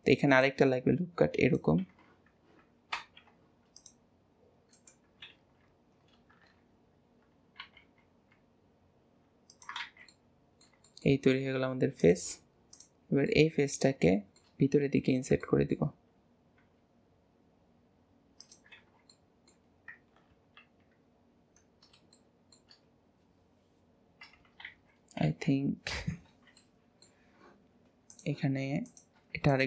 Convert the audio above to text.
তো এখানে আরেকটা লাগবে লুপ কাট এরকম, এই তৈরি হয়ে গেল আমাদের ফেস। এবার এই ফেসটাকে ভিতরের দিকে ইনসার্ট করে দিব। আই থিঙ্ক এখানে এটা